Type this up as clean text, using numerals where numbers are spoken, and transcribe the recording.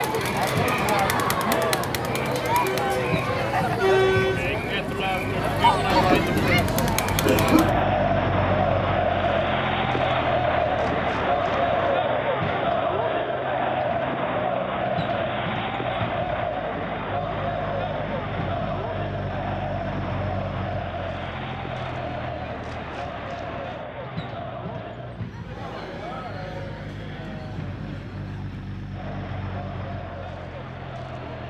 (no speech)